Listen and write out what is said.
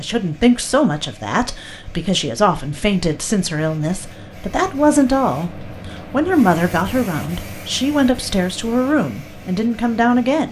I shouldn't think so much of that, because she has often fainted since her illness, but that wasn't all. When her mother got her round, she went upstairs to her room and didn't come down again.